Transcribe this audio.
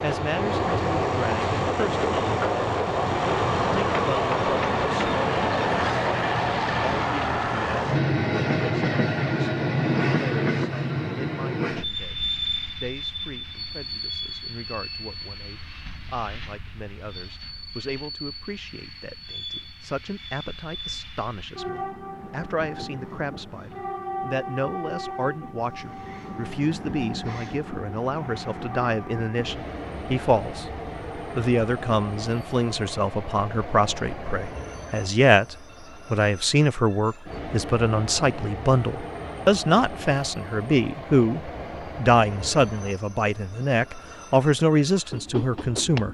As matters continue to drag in the first of all, take the bubble from the small in my kitchen days free from prejudices in regard to what one ate, I, like many others, was able to appreciate that dainty. Such an appetite astonishes me, after I have seen the crab spider, that no less ardent watcher refuse the bees whom I give her and allow herself to die of inanition. He falls. The other comes and flings herself upon her prostrate prey. As yet, what I have seen of her work is but an unsightly bundle. Does not fasten her bee, who, dying suddenly of a bite in the neck, offers no resistance to her consumer,